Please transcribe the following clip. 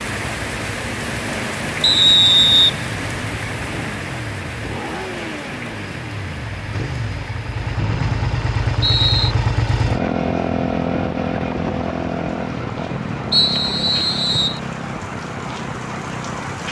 (no speech)